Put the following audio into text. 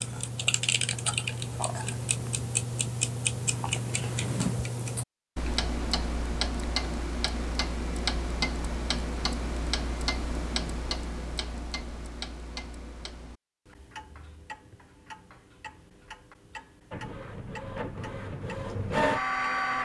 (no speech)